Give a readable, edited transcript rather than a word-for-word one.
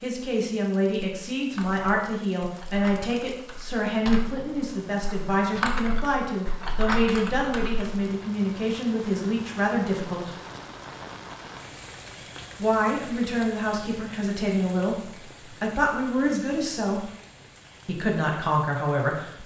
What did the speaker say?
His case, young lady, exceeds my art to heal, and I take it Sir Henry Clinton is the best adviser he can apply to, though Major Dunwoodie has made the communication with his leech rather difficult." "Why?" returned the housekeeper, hesitating a little. "I thought we were as good as so." He could not conquer, however.